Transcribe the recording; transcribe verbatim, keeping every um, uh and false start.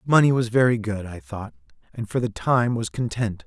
Money was very good, I thought, and for the time was content.